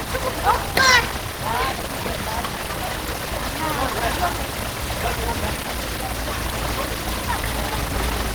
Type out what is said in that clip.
(no speech)